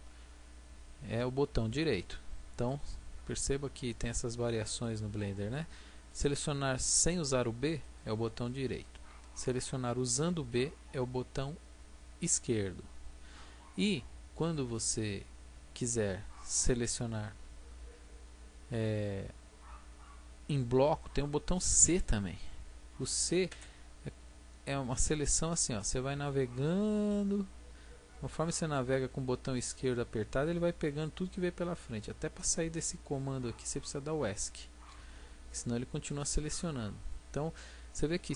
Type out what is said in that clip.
é o botão direito. Então perceba que tem essas variações no Blender, né? Selecionar sem usar o B é o botão direito. Selecionar usando o B é o botão esquerdo. E quando você quiser selecionar em bloco, tem o botão C também. O C é uma seleção assim, ó, você vai navegando, conforme você navega com o botão esquerdo apertado, ele vai pegando tudo que vem pela frente. Até para sair desse comando aqui você precisa dar o ESC, senão ele continua selecionando. Então você vê que